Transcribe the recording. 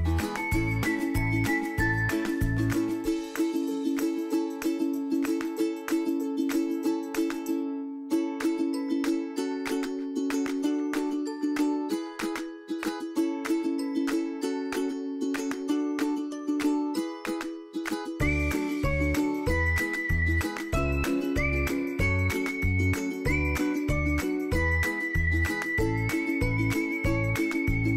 (no speech)